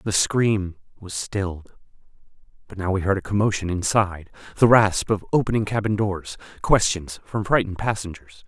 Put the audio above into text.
The scream was stilled. But now we heard a commotion inside, the rasp of opening cabin doors, questions from frightened passengers.